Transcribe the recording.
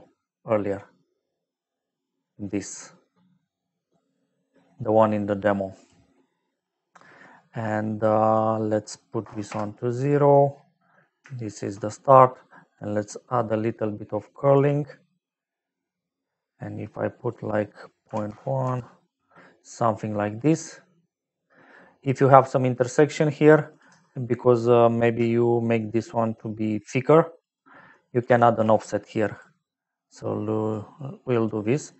earlier, this, the one in the demo. And let's put this on to 0. This is the start, and let's add a little bit of curling. And if I put like 0.1, something like this. If you have some intersection here, because maybe you make this one to be thicker, you can add an offset here. So we'll do this.